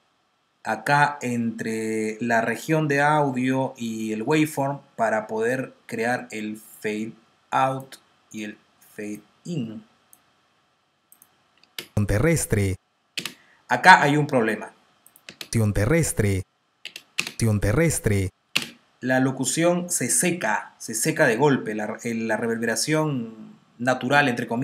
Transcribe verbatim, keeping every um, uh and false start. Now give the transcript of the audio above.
acá entre la región de audio y el waveform para poder crear el fade out y el fade in. Terrestre. Acá hay un problema. Terrestre. Terrestre. La locución se seca, se seca de golpe, la, la reverberación natural, entre comillas,